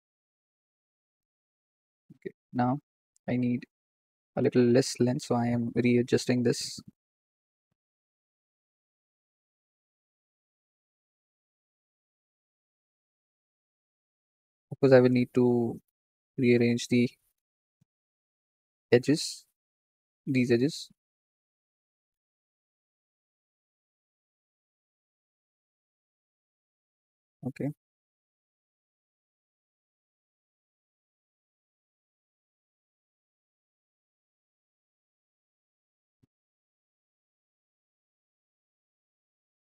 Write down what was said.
Okay, now I need a little less length, so I am readjusting this. Of course, I will need to rearrange the edges, these edges. Okay.